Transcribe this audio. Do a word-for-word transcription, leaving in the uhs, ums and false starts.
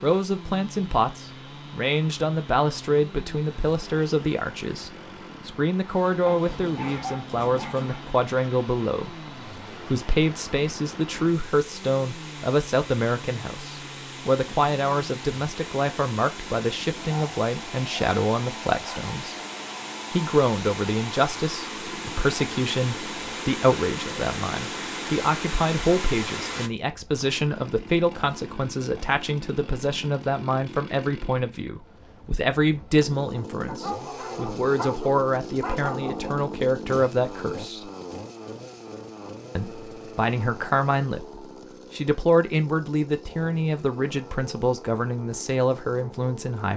Rows of plants in pots, ranged on the balustrade between the pilasters of the arches, screen the corridor with their leaves and flowers from the quadrangle below, whose paved space is the true hearthstone of a South American house, where the quiet hours of domestic life are marked by the shifting of light and shadow on the flagstones. He groaned over the injustice, the persecution, the outrage of that mine. He occupied whole pages in the exposition of the fatal consequences attaching to the possession of that mine from every point of view, with every dismal inference, with words of horror at the apparently eternal character of that curse. And, biting her carmine lip, she deplored inwardly the tyranny of the rigid principles governing the sale of her influence in high